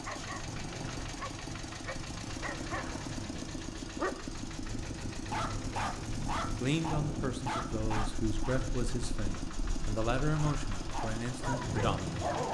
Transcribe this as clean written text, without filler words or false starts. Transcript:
Gleamed on the persons of those whose breath was his fame, and the latter emotion for an instant predominated.